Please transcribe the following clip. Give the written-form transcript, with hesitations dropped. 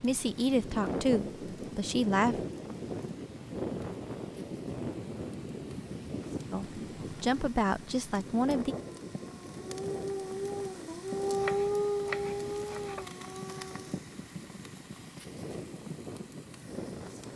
Missy Edith talked too, but she laughed. So, jump about just like one of the...